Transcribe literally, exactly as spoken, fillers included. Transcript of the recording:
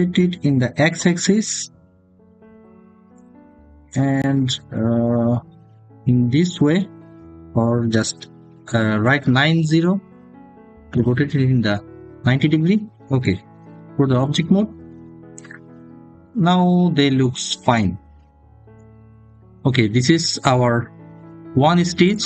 it in the x-axis, and uh, in this way, or just uh, write nine zero to rotate it in the ninety degree. Okay, for the object mode, now they looks fine. Okay, this is our one stitch